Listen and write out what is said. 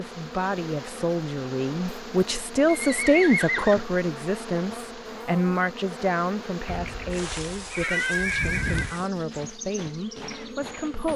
body of soldiery, which still sustains a corporate existence and marches down from past ages with an ancient and honorable fame, was composed